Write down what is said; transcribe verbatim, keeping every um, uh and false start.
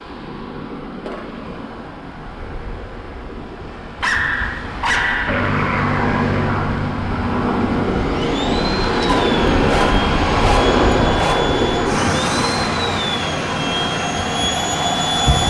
(no speech)